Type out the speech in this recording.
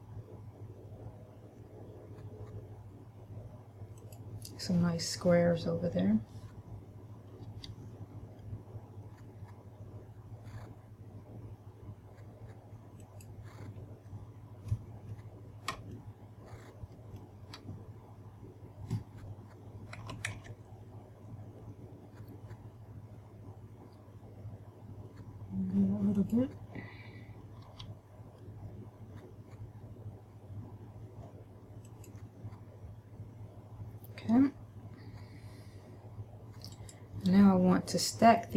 Some nice squares over there. A little bit. Okay. Now I want to stack